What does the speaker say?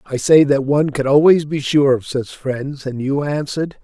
"I say that one could always be sure of such friends, and you answered,